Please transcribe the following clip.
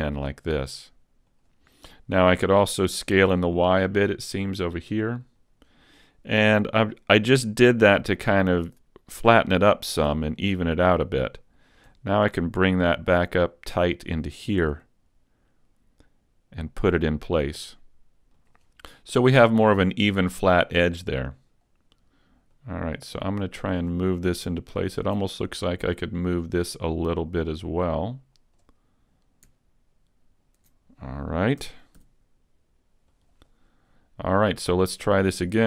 and like this. Now I could also scale in the Y a bit, it seems, over here. And I just did that to kind of flatten it up some and even it out a bit. Now I can bring that back up tight into here and put it in place. So we have more of an even flat edge there. Alright, so I'm going to try and move this into place. It almost looks like I could move this a little bit as well. Alright. Alright, so let's try this again.